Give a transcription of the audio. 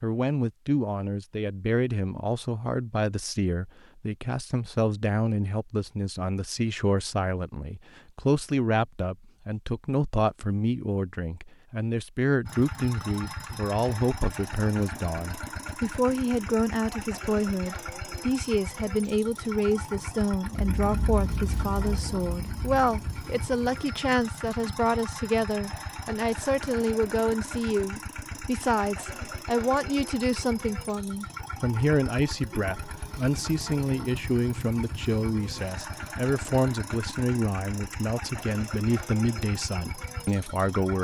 For when with due honors they had buried him also hard by the seer, they cast themselves down in helplessness on the seashore silently, closely wrapped up, and took no thought for meat or drink, and their spirit drooped in grief, for all hope of return was gone. Before he had grown out of his boyhood, Theseus had been able to raise the stone and draw forth his father's sword. Well, it's a lucky chance that has brought us together, and I certainly will go and see you. Besides, I want you to do something for me. From here an icy breath, unceasingly issuing from the chill recess, ever forms a glistening rime which melts again beneath the midday sun. If Argo were